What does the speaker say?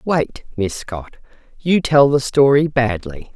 Wait, Miss Scott, you tell the story badly.